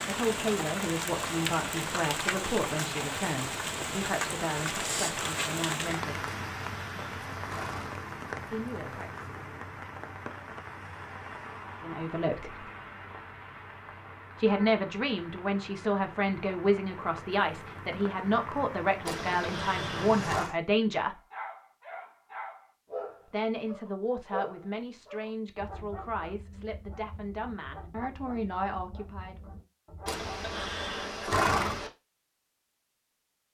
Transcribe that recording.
I told Kayla, who was watching in Barclay Square, to report when she returned. In touch with her and took questions for now rented. He knew that cracks been overlooked. She had never dreamed, when she saw her friend go whizzing across the ice, that he had not caught the reckless girl in time to warn her of her danger. Then into the water, with many strange guttural cries, slipped the deaf and dumb man. Territory now occupied.